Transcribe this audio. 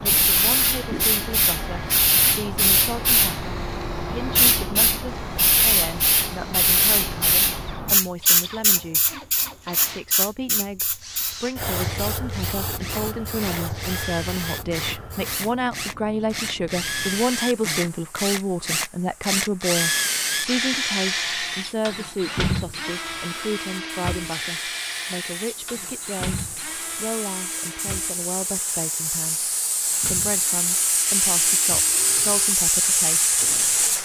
mix with 1 tablespoonful of butter, season with salt and pepper, pinch with mustard, cayenne, nutmeg and curry powder, and moisten with lemon juice. Add 6 well-beaten eggs, sprinkle with salt and pepper and fold into an onion and serve on a hot dish. Mix 1 ounce of granulated sugar with 1 tablespoonful of cold water and let come to a boil. Season to taste and serve the soup with the sausages and croutons fried in butter. Make a rich biscuit dough, roll out and place on a well-buttered baking pan. Some breadcrumbs and parsley chopped, salt and pepper to taste.